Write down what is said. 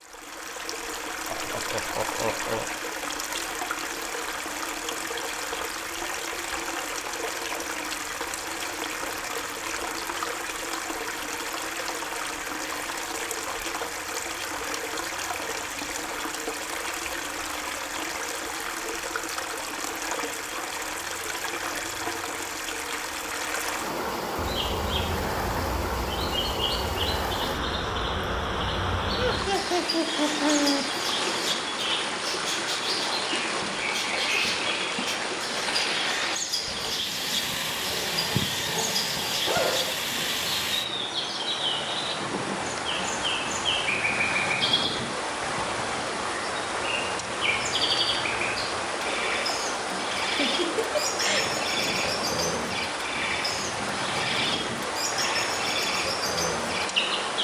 (no speech)